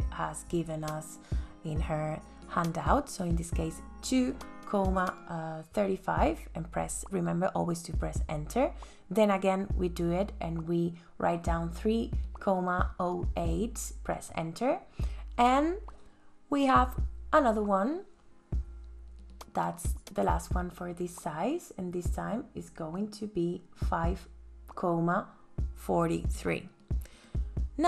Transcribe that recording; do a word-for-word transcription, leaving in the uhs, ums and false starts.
has given us in her handout. So in this case, two comma thirty-five, and press, remember always to press enter. Then again we do it and we write down three comma zero eight, press enter, and we have another one. That's the last one for this size, and this time is going to be five comma forty-three.